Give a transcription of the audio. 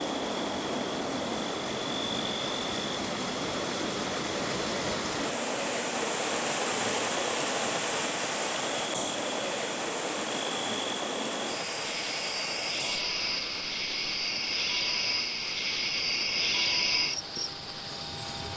(no speech)